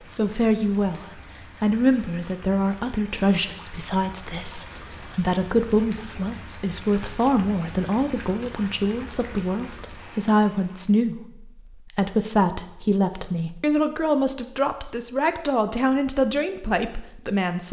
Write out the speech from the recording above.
So fare you well, and remember that there are other treasures besides this, and that a good woman's life is worth far more than all the gold and jewels of the world, as I once knew." And with that he left me. "Your little girl must have dropped this rag doll down into the drain pipe," the man said.